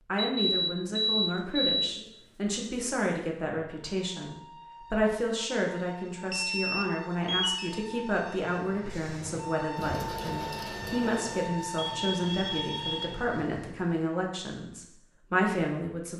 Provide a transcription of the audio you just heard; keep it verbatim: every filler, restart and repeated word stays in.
I am neither whimsical nor prudish, and should be sorry to get that reputation, but I feel sure that I can trust to your honor when I ask you to keep up the outward appearance of wedded life. He must get himself chosen deputy for the department at the coming elections. My family would support